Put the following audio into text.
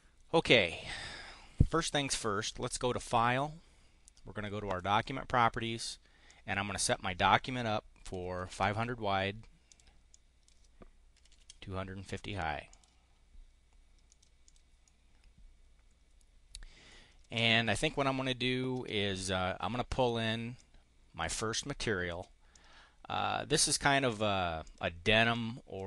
Okay, first things first, let's go to File. We're going to go to our document properties, and I'm going to set my document up for 500 wide, 250 high. And I think what I'm going to do is I'm going to pull in my first material. This is kind of a denim or